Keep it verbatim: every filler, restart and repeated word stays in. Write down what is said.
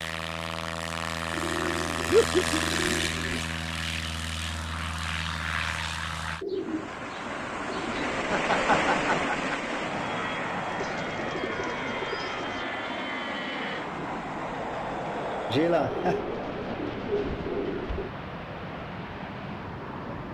Gila.